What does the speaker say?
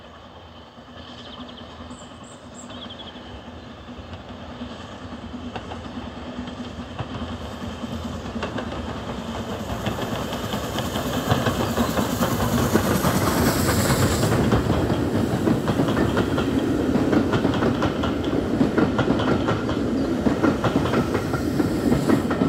(no speech)